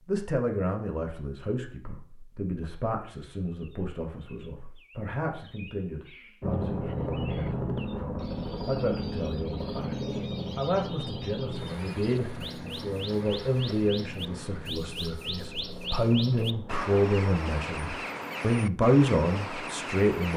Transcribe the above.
This telegram he left with his housekeeper could be dispatched as soon as the post office was off. Perhaps, he continued, glancing through the I'd better tell you all about it. I left Mr. Jennison on the day, going over every inch of the circular staircase, pounding, probing and measuring. When bows on, straight and